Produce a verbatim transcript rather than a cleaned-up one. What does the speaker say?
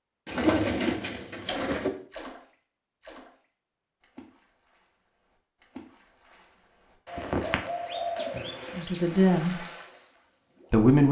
Into the den. The women